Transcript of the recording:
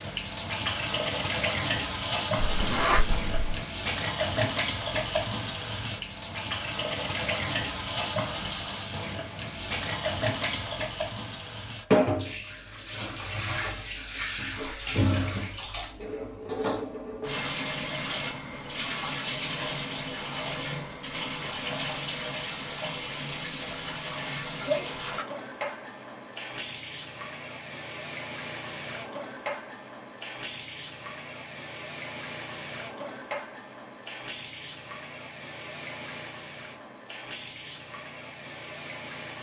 (no speech)